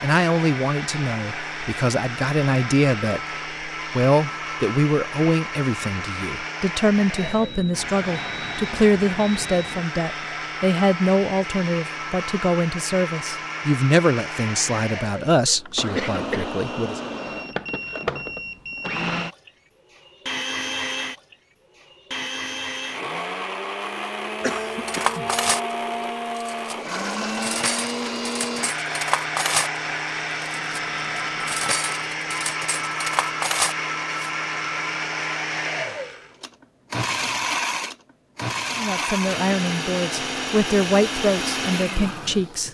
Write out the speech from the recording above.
And I only wanted to know because I'd got an idea that, well, that we were owing everything to you. Determined to help in the struggle to clear the homestead from debt, they had no alternative but to go into service. You've never let things slide about us, she replied quickly. From their ironing boards, with their white throats and their pink cheeks.